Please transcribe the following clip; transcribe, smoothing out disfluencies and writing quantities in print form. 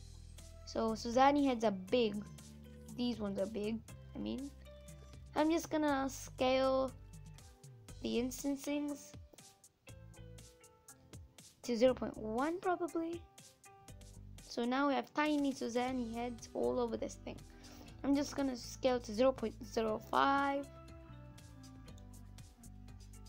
So Susani heads are big. These ones are big. I'm just gonna scale the instancings to 0.1 probably. So now we have tiny Susani heads all over this thing. I'm just gonna scale to 0.05.